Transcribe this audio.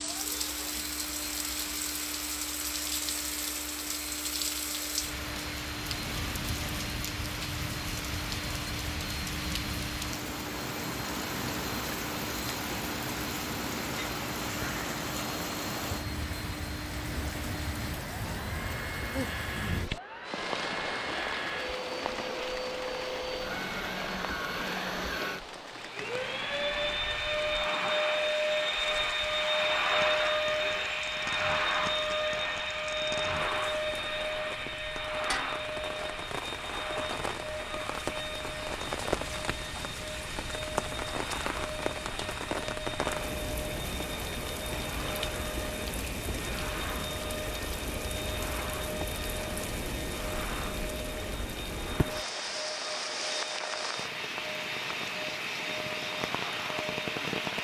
(no speech)